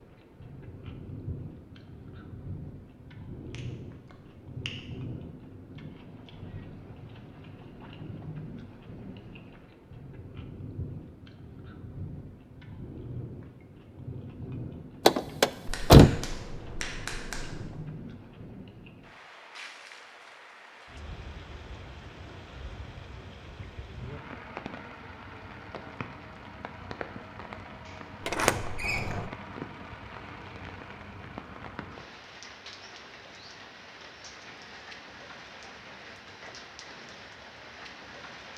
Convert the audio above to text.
(no speech)